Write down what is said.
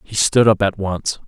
He stood up at once.